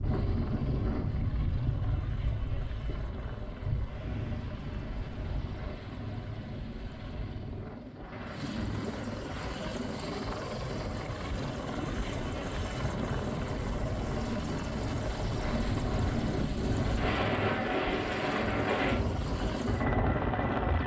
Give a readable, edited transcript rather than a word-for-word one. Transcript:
(no speech)